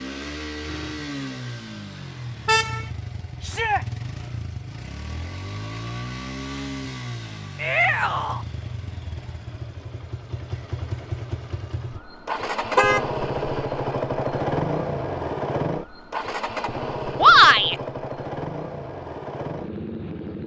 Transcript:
Shit! Ew! Why?